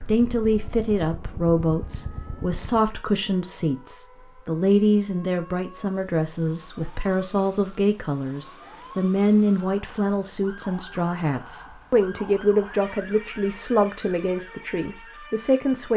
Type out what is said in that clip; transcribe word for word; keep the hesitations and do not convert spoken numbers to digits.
daintily fitted up rowboats with soft cushioned seats, the ladies in their bright summer dresses with parasols of gay colors, the men in white flannel suits and straw hats. To get rid of Jock had literally slogged him against the tree. The second sway